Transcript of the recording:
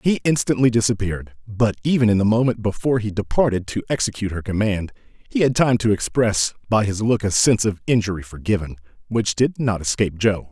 He instantly disappeared, but even in the moment before he departed to execute her command, he had time to express by his look a sense of injury forgiven, which did not escape Joe.